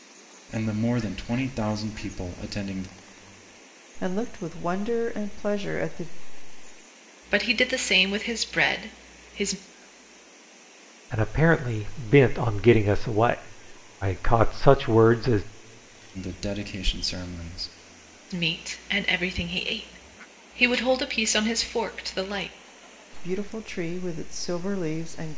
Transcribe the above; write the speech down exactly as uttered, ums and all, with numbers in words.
and the more than twenty thousand people attending, and looked with wonder and pleasure at the... But he did the same with his bread, his... and apparently bent on getting us away. I caught such words as the dedication ceremonies, meat, and everything he ate. He would hold a piece on his fork to the light. Beautiful tree with its silver leaves and